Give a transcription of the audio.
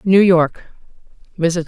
New York. Visit